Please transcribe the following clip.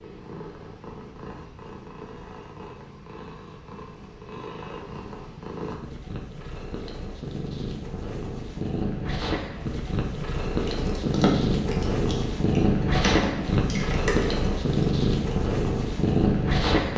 (no speech)